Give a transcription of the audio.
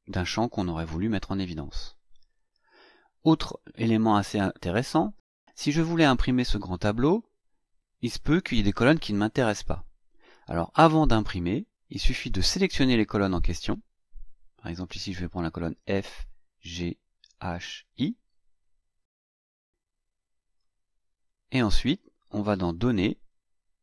d'un champ qu'on aurait voulu mettre en évidence. Autre élément assez intéressant, si je voulais imprimer ce grand tableau, il se peut qu'il y ait des colonnes qui ne m'intéressent pas. Alors avant d'imprimer, il suffit de sélectionner les colonnes en question. Par exemple ici je vais prendre la colonne F, G, H, I. Et ensuite on va dans Données,